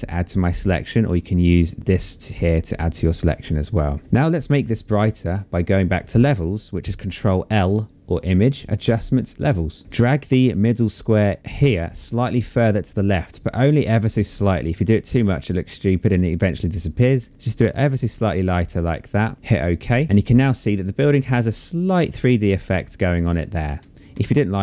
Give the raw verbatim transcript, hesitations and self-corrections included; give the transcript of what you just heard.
to add to my selection, or you can use this to here to add to your selection as well. Now let's make this brighter by going back to levels, which is Control L or image, adjustments, levels. Drag the middle square here slightly further to the left, but only ever so slightly. If you do it too much, it looks stupid and it eventually disappears. Just do it ever so slightly lighter like that. Hit OK. And you can now see that the building has a slight three D effect going on it there. If you didn't like